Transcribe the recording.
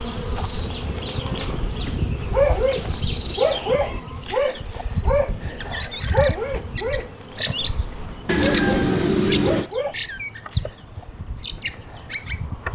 (no speech)